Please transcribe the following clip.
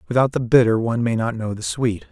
Without the bitter, one may not know the sweet.